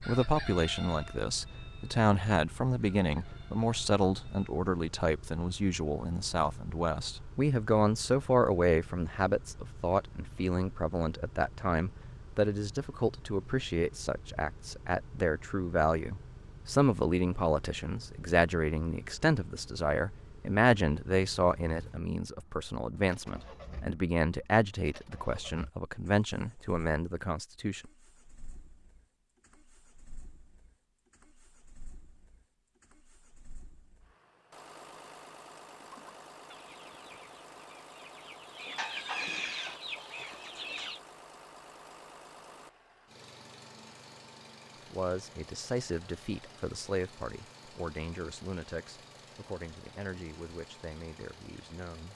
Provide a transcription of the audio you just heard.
With a population like this, the town had, from the beginning, a more settled and orderly type than was usual in the South and West. We have gone so far away from the habits of thought and feeling prevalent at that time that it is difficult to appreciate such acts at their true value. Some of the leading politicians, exaggerating the extent of this desire, imagined they saw in it a means of personal advancement, and began to agitate the question of a convention to amend the Constitution. Was a decisive defeat for the slave party, or dangerous lunatics, according to the energy with which they made their views known.